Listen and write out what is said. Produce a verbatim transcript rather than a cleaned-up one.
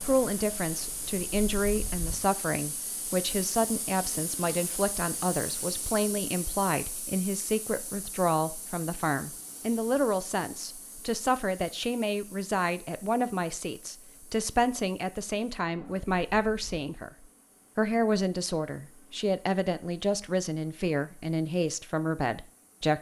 cruel indifference to the injury and the suffering which his sudden absence might inflict on others was plainly implied in his secret withdrawal from the farm. In the literal sense, to suffer that she may reside at one of my seats, dispensing at the same time with my ever seeing her. Her hair was in disorder. She had evidently just risen in fear and in haste from her bed.